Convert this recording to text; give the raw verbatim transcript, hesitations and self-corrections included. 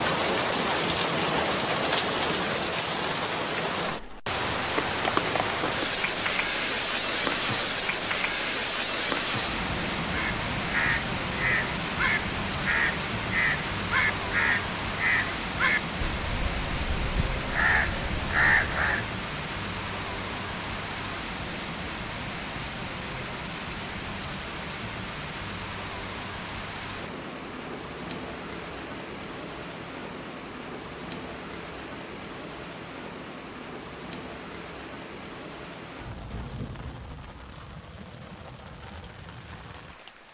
(no speech)